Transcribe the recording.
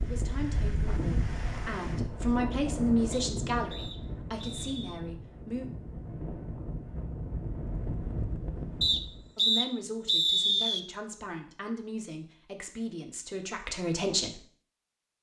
It was time to open the ball, and from my place in the musicians' gallery, I could see Mary move the men resorted to some very transparent and amusing expedients to attract her attention.